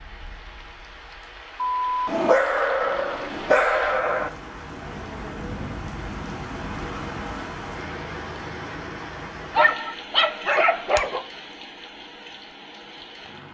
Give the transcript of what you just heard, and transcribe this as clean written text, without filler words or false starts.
(no speech)